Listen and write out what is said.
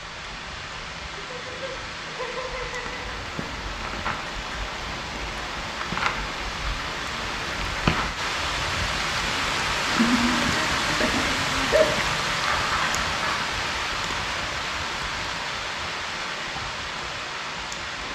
(no speech)